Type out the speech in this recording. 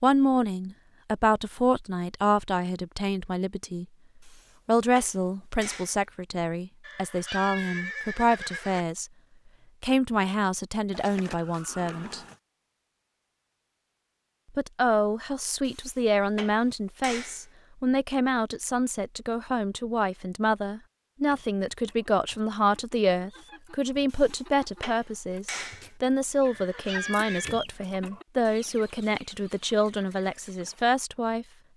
One morning, about a fortnight after I had obtained my liberty, Reldresal, principal secretary, as they style him, for private affairs, came to my house attended only by one servant. But oh, how sweet was the air on the mountain face, when they came out at sunset to go home to wife and mother. Nothing that could be got from the heart of the earth could have been put to better purposes than the silver the king's miners got for him. Those who were connected with the children of Alexis's first wife